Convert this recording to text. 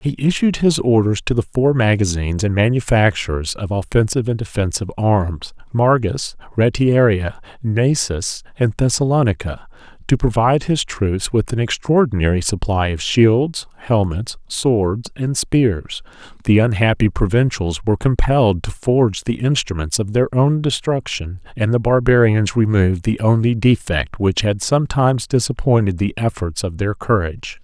He issued his orders to the 4 magazines and manufacturers of offensive and defensive arms, Margus, Retiaria, Naissus, and Thessalonica, to provide his troops with an extraordinary supply of shields, helmets, swords, and spears. The unhappy provincials were compelled to forge the instruments of their own destruction, and the barbarians removed the only defect which had sometimes disappointed the efforts of their courage.